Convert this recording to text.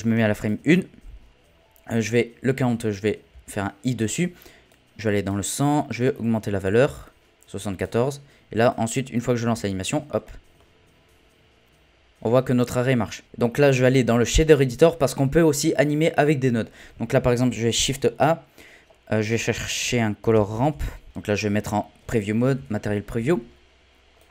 Je me mets à la frame 1. Le count, je vais faire un i dessus. Je vais aller dans le 100. Je vais augmenter la valeur. 74. Et là, ensuite, une fois que je lance l'animation, hop. On voit que notre arrêt marche. Donc là, je vais aller dans le shader editor parce qu'on peut aussi animer avec des nodes. Donc là, par exemple, je vais shift A. Je vais chercher un color ramp. Donc là, je vais mettre en preview mode, matériel preview.